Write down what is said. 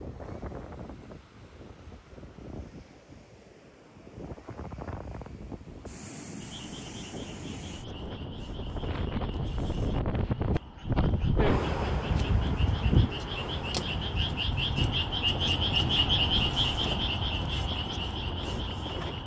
(no speech)